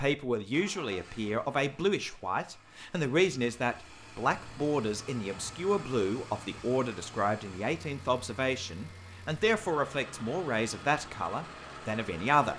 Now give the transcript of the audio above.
paper will usually appear of a bluish white, and the reason is that black borders in the obscure blue of the order described in the 18th observation, and therefore reflects more rays of that colour than of any other.